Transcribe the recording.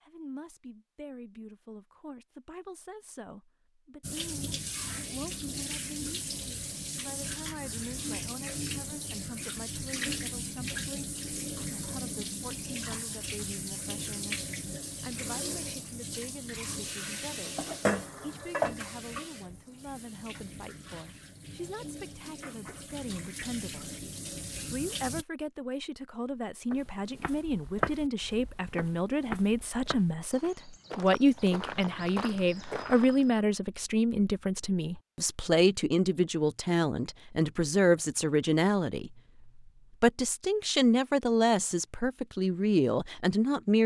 Heaven must be very beautiful, of course. The Bible says so. But it won't be what I've been used to. By the time I had removed my own heavy covers and humped up my pillow and settled comfortably, I thought of those 14 bundles of babies in the fresh air nursery. I've divided my chicks into big and little sisters and brothers. Each big one to have a little one to love and help and fight for. She's not spectacular, but steady and dependable. Will you ever forget the way she took hold of that senior pageant committee and whipped it into shape after Mildred had made such a mess of it? What you think and how you behave are really matters of extreme indifference to me. Play to individual talent and preserves its originality. But distinction, nevertheless, is perfectly real and not mere